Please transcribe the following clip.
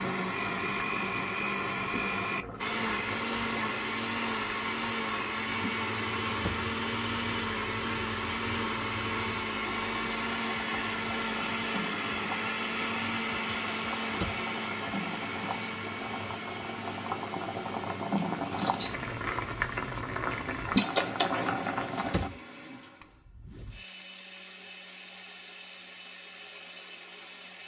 (no speech)